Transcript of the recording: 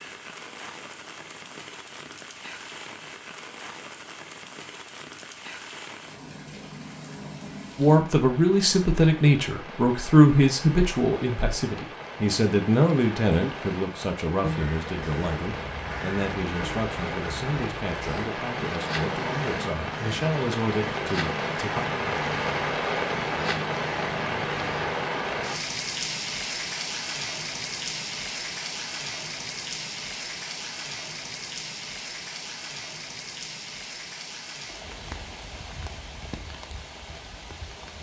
Warmth of a really sympathetic nature broke through his habitual impassivity. He said that no lieutenant could look such a ruffian as did Golightly, and that his instructions were to send his capture under proper escort to Amritsar, the shallowest orbit to Tikal.